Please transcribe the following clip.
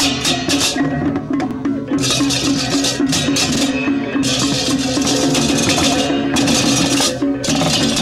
(no speech)